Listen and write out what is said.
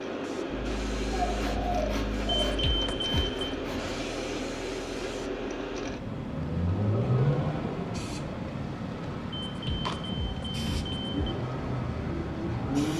(no speech)